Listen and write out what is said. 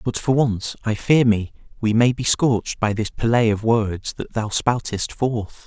But for once, I fear me, we may be scorched by this pellee of words that thou spoutest forth.